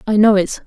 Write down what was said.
I know it.